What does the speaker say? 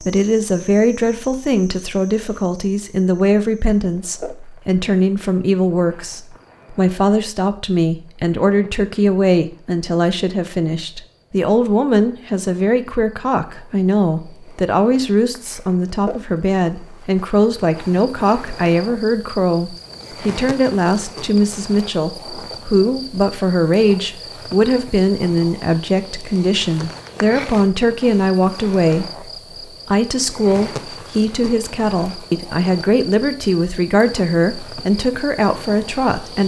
But it is a very dreadful thing to throw difficulties in the way of repentance and turning from evil works. My father stopped me and ordered Turkey away until I should have finished. The old woman has a very queer cock, I know, that always roosts on the top of her bed and crows like no cock I ever heard crow. He turned at last to Mrs. Mitchell, who, but for her rage, would have been in an abject condition. Thereupon Turkey and I walked away, I to school, he to his cattle. I had great liberty with regard to her, and took her out for a trot, and